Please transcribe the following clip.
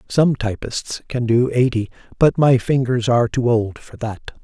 Some typists can do 80, but my fingers are too old for that.